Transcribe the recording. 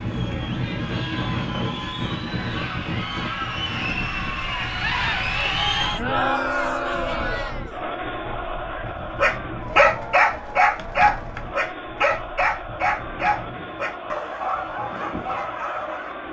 (no speech)